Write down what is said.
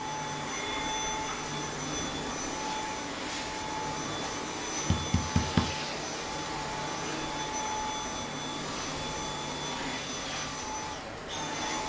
(no speech)